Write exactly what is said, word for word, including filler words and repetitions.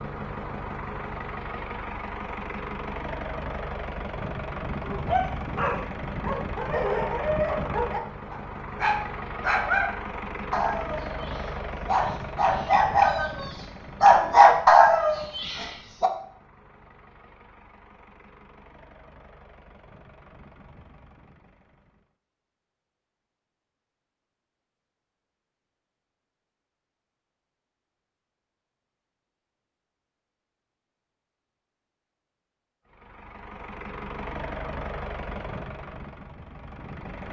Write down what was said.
(no speech)